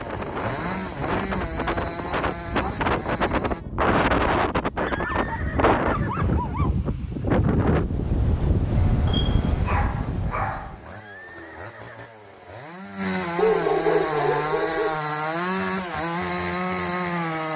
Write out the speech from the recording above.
(no speech)